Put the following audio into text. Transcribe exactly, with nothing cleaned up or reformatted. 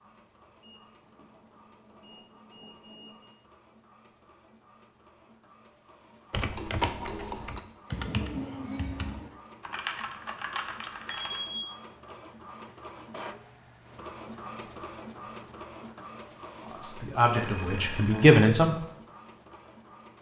The object of which can be given in some